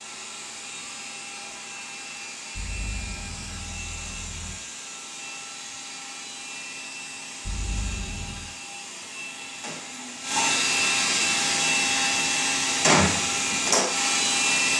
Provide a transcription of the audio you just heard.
(no speech)